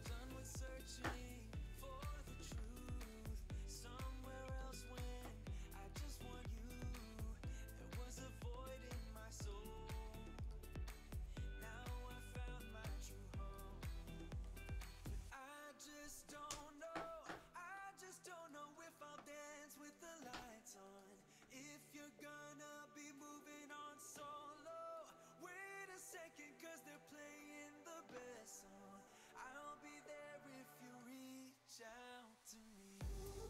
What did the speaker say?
Done with searching for the truth somewhere else when I just want you. There was a void in my soul. Now I found my true home. But I just don't know. I just don't know if I'll dance with the lights on. If you're gonna be moving on solo, wait a second, 'cause they're playing the best song. I'll be there if you reach out to me.